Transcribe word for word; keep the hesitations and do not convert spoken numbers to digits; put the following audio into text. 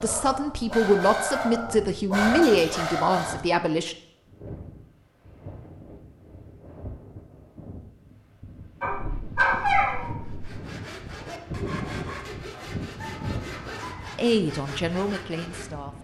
The Southern people will not submit to the humiliating demands of the abolition. Aid on General McLean's staff.